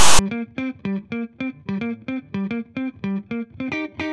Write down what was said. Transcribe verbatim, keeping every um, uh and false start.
(no speech)